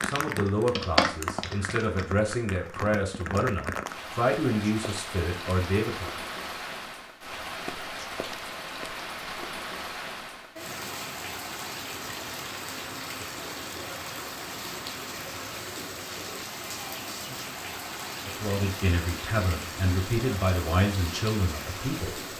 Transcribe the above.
some of the lower classes, instead of addressing their prayers to Varuna, try to induce a spirit or devata. Applauded in every tavern and repeated by the wives and children of the people.